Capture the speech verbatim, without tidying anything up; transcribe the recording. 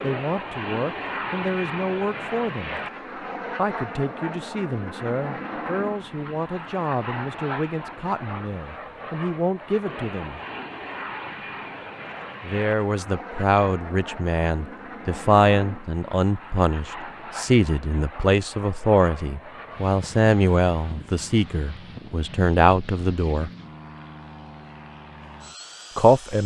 They want to work, and there is no work for them. I could take you to see them, sir. Girls who want a job in Mister Wiggins' cotton mill, and he won't give it to them. There was the proud rich man, defiant and unpunished, seated in the place of authority, while Samuel, the seeker, was turned out of the door. Cough and